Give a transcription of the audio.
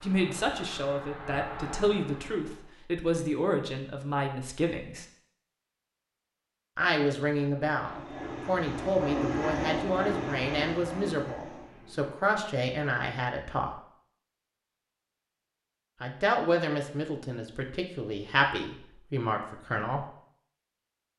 She made such a show of it that, to tell you the truth, it was the origin of my misgivings. I was ringing the bell. Corny told me the boy had you on his brain and was miserable, so Crossjay and I had a talk. I doubt whether Miss Middleton is particularly happy, remarked the Colonel.